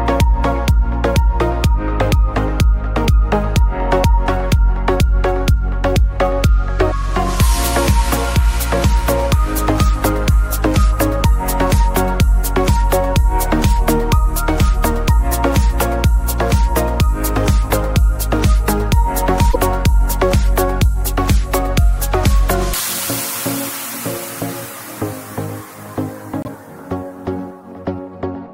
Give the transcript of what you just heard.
(no speech)